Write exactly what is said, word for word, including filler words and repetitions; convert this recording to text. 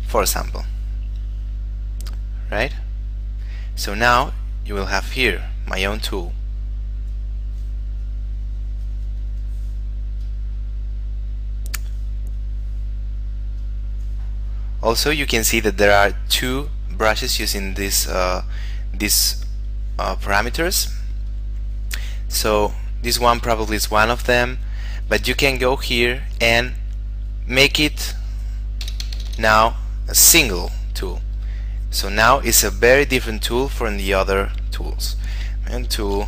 for example, right? So now you will have here my own tool. Also, you can see that there are two brushes using this uh, these uh, parameters. So this one probably is one of them, but you can go here and make it now a single tool. So now it's a very different tool from the other tools. And tool